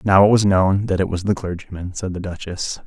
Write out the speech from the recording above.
Now it was known that it was the clergyman, said the Duchess.